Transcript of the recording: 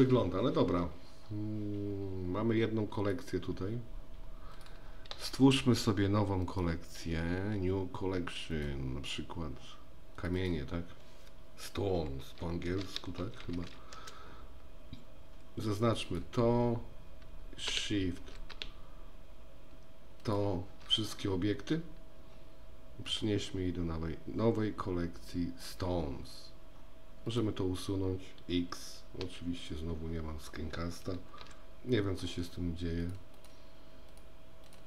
wygląda, ale dobra. Mamy jedną kolekcję tutaj. Stwórzmy sobie nową kolekcję. New Collection, na przykład kamienie, tak? Stones po angielsku, tak? Chyba. Zaznaczmy to. Shift. To wszystkie obiekty. Przynieśmy je do nowej kolekcji Stones. Możemy to usunąć. X. Oczywiście znowu nie mam screencasta. Nie wiem, co się z tym dzieje.